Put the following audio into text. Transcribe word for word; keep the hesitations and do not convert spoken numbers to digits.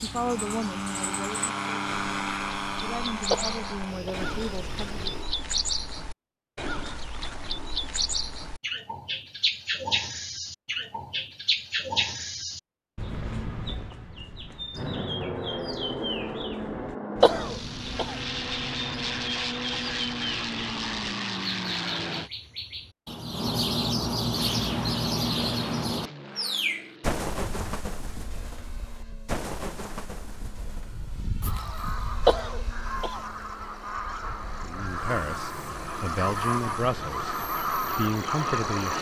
He followed the woman who had a raised face. She led him to the public room where there were tables covered with Paris, the Belgian of Brussels, being comfortably